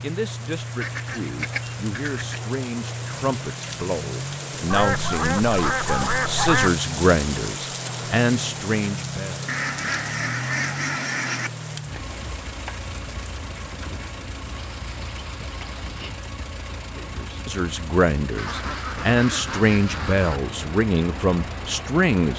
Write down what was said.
In this district 2, you hear strange trumpets blow, announcing knife and scissors grinders, and strange bells. Scissors grinders, and strange bells ringing from strings